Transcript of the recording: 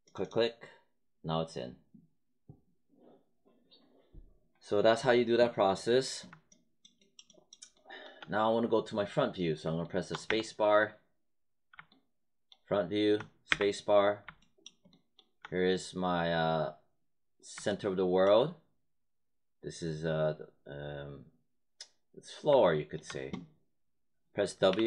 Click. Now it's in. So that's how you do that process. Now I want to go to my front view. So I'm going to press the space bar. Front view, space bar. Here is my center of the world. This is it's floor, you could say. Press W.